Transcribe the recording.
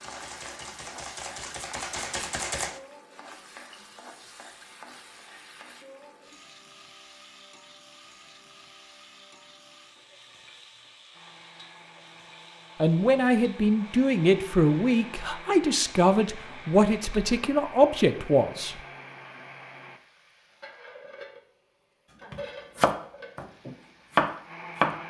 And when I had been doing it for a week, I discovered what its particular object was.